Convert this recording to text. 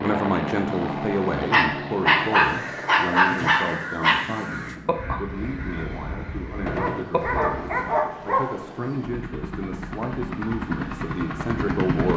Whenever my gentle fay-away and Cory laying themselves down beside me would leave me a while to uninterrupted repose, I took a strange interest in the slightest movements of the eccentric old oriole.